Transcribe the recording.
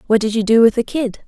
What did you do with the kid?